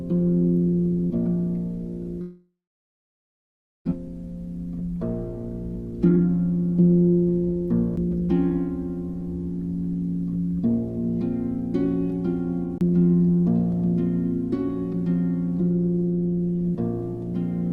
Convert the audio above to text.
(no speech)